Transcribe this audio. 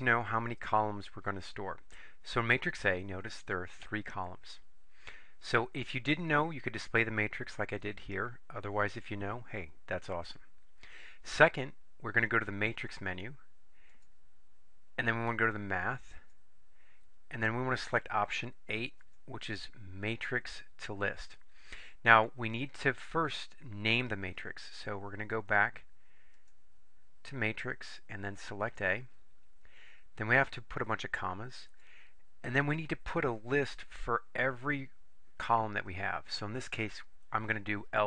know how many columns we're going to store. So in matrix A, notice there are 3 columns. So if you didn't know, you could display the matrix like I did here. Otherwise, if you know, hey, that's awesome. Second, we're going to go to the matrix menu, and then we want to go to the math, and then we want to select option 8, which is matrix to list. Now we need to first name the matrix, so we're going to go back to matrix and then select A. Then we have to put a bunch of commas, and then we need to put a list for every column that we have. So in this case, I'm going to do L